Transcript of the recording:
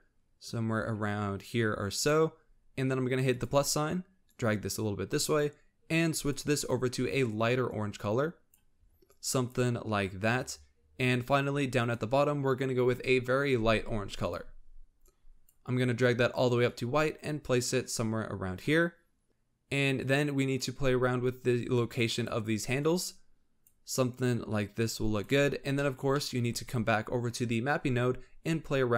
somewhere around here or so. And then I'm going to hit the plus sign, drag this a little bit this way, and switch this over to a lighter orange color, something like that. And finally, down at the bottom, we're going to go with a very light orange color. I'm going to drag that all the way up to white and place it somewhere around here. And then we need to play around with the location of these handles. Something like this will look good. And then of course, you need to come back over to the mapping node and play around